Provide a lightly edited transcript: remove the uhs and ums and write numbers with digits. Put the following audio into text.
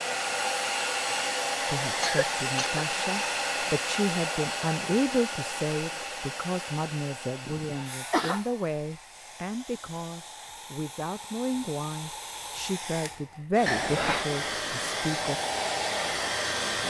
They had checked with Natasha, but she had been unable to save because Mademoiselle Bourienne was in the way and because, without knowing why, she felt it very difficult to speak of.